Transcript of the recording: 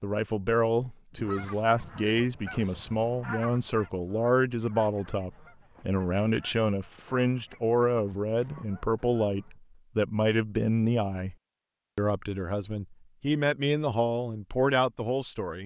The rifle barrel, to his last gaze, became a small, round circle, large as a bottle top, and around it shone a fringed aura of red and purple light that might have been the eye. Interrupted her husband. He met me in the hall and poured out the whole story.